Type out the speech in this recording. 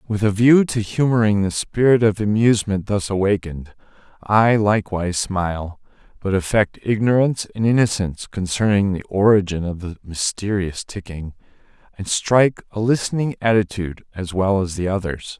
With a view to humoring the spirit of amusement thus awakened, I likewise smile, but affect ignorance and innocence concerning the origin of the mysterious ticking, and strike a listening attitude as well as the others.